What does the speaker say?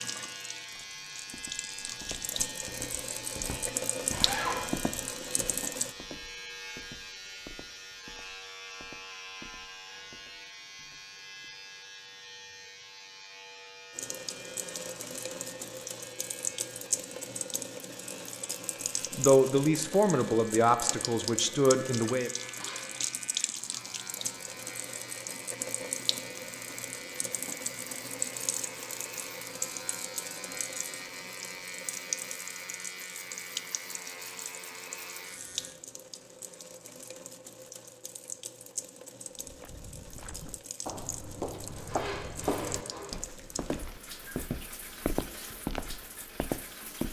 Though the least formidable of the obstacles which stood in the way of